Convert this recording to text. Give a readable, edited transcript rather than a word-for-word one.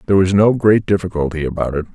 There was no great difficulty about it.